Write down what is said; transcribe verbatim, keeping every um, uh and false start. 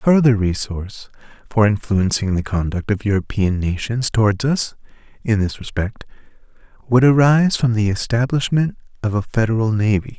further resource for influencing the conduct of European nations towards us, in this respect, would arise from the establishment of a federal navy.